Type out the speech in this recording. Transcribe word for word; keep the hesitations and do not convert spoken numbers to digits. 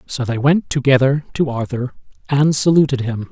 So they went together to Arthur, and saluted him.